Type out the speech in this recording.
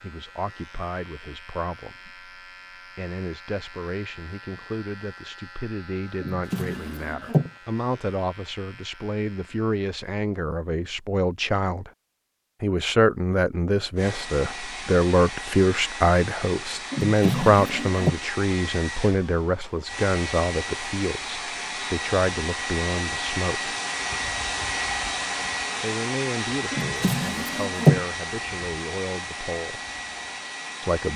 He was occupied with his problem, and in his desperation he concluded that the stupidity did not greatly matter. A mounted officer displayed the furious anger of a spoiled child. He was certain that in this vista there lurked fierce-eyed hosts. The men crouched among the trees and pointed their restless guns out at the fields. They tried to look beyond the smoke. They were new and beautiful, and the color bearer habitually oiled the pole. Like a